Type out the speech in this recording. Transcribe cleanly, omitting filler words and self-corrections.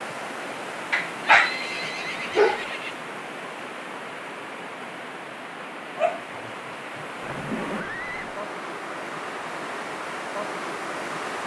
(no speech)